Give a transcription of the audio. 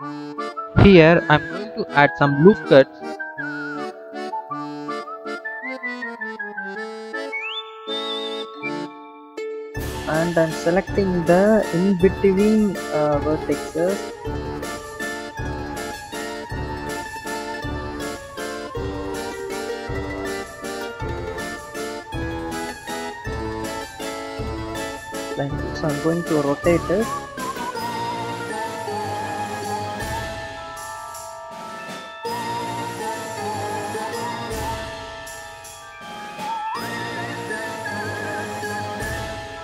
Here I am going to add some loop cuts. And I am selecting the in-between vertexes. So I am going to rotate it.